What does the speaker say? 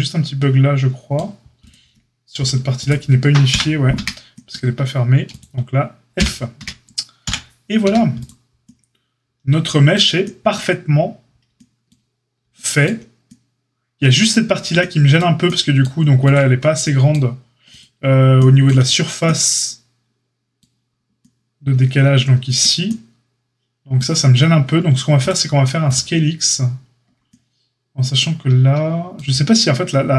Juste un petit bug là, je crois. Sur cette partie-là qui n'est pas unifiée, ouais. Parce qu'elle n'est pas fermée. Donc là, F. Et voilà. Notre mesh est parfaitement fait. Il y a juste cette partie-là qui me gêne un peu, parce que du coup, donc voilà, elle n'est pas assez grande au niveau de la surface de décalage, donc ici. Donc ça me gêne un peu. Donc ce qu'on va faire, c'est qu'on va faire un scale X. En sachant que là, je sais pas si en fait